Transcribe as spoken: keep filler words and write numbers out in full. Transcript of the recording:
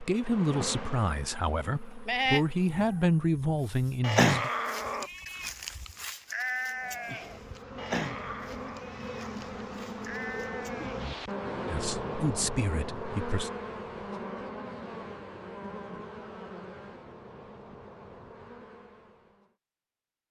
gave him little surprise, however, for he had been revolving in his... Yes, good spirit, he pers...